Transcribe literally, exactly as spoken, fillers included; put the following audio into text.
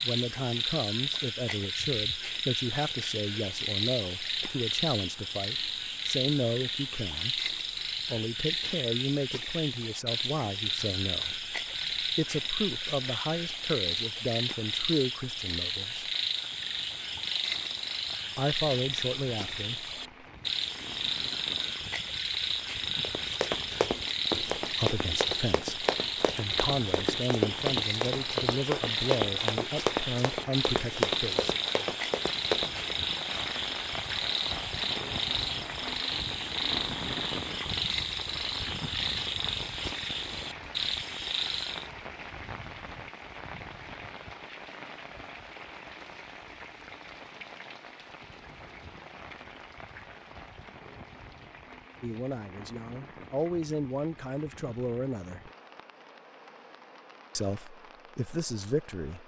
when the time comes, if ever it should, that you have to say yes or no to a challenge to fight, say no if you can. Only take care you make it plain to yourself why you say no. It's a proof of the highest courage if done from true Christian motives. I followed shortly after. Up against the fence, and Conway standing in front of him ready to deliver a blow on the upturned, unprotected face. When I was young, always in one kind of trouble or another. Self, if this is victory,